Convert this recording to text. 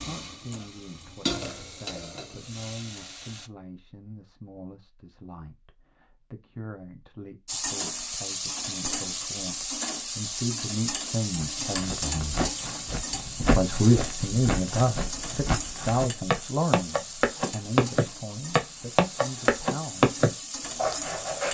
What is it what you say, but knowing what scintillation the smallest is light, the curate let the thought take its natural course, and said the next thing came to him. It was worth to me above 6,000 florins, an English coin, £600.